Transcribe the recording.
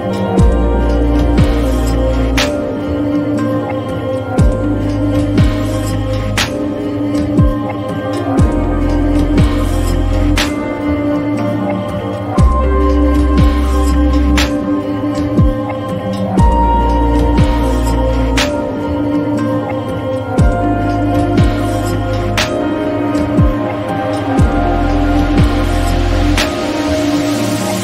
(no speech)